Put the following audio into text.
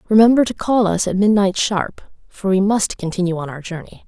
Remember to call us at midnight sharp, for we must continue on our journey.